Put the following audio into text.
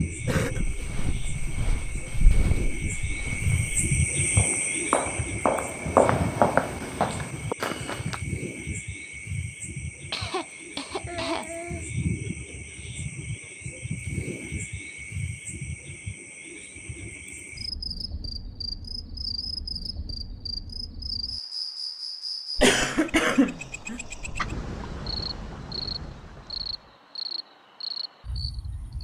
(no speech)